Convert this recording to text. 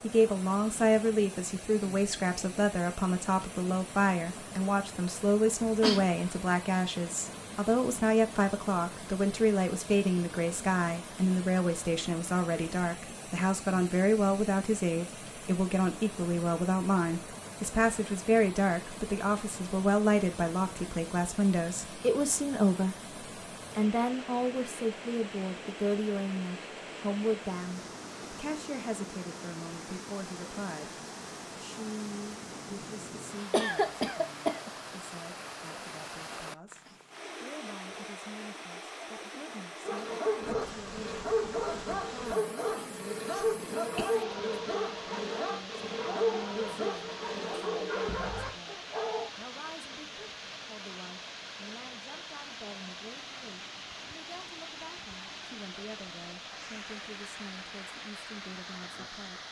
He gave a long sigh of relief as he threw the waste scraps of leather upon the top of the low fire, and watched them slowly smolder away into black ashes. Although it was not yet 5 o'clock, the wintry light was fading in the gray sky, and in the railway station it was already dark. The house got on very well without his aid. It will get on equally well without mine. His passage was very dark, but the offices were well lighted by lofty plate-glass windows. It was soon over, and then all were safely aboard the dirty liner, homeward bound. The cashier hesitated for a moment before he replied. She wishes to see you, he said, after that brief pause. Whereby it is manifest that goodness Now rise and be quick, called the wife. The man jumped out of bed in a great hurry, and began to look about him. He went the other way, tramping through the snow towards the eastern gate of Maudsley Park.